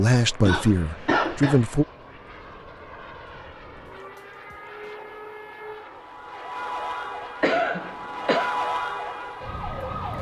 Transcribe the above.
lashed by fear, driven forward.